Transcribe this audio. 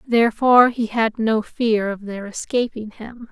Therefore he had no fear of their escaping him.